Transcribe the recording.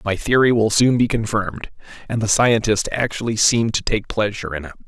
My theory will soon be confirmed, and the scientists actually seem to take pleasure in it.